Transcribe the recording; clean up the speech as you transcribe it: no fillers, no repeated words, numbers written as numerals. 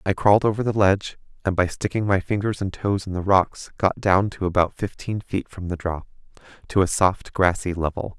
I crawled over the ledge, and by sticking my fingers and toes in the rocks, got down to about 15 feet from the drop, to a soft grassy level.